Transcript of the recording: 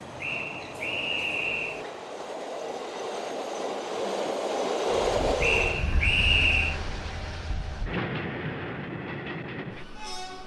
(no speech)